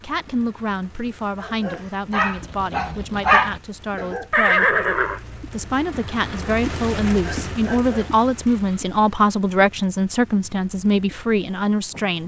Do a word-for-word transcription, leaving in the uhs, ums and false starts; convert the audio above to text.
The cat can look round pretty far behind it without moving its body, which might be apt to startle its prey. The spine of the cat is very full and loose, in order that all its movements in all possible directions and circumstances may be free and unrestrained.